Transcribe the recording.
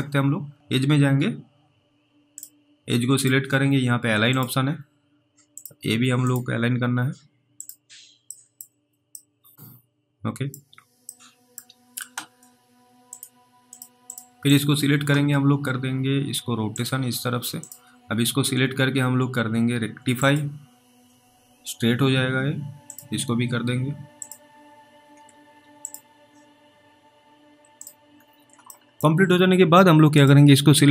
सकते हैं हम लोग। एज में जाएंगे, एज को सिलेक्ट करेंगे, यहाँ पे अलाइन ऑप्शन है, ये भी हम लोग को अलाइन करना है। ओके, फिर इसको सिलेक्ट करेंगे, हम लोग कर देंगे इसको रोटेशन इस तरफ से। अब इसको सिलेक्ट करके हम लोग कर देंगे रेक्टिफाई, स्ट्रेट हो जाएगा ये, इसको भी कर देंगे। कंप्लीट हो जाने के बाद हम लोग क्या करेंगे, इसको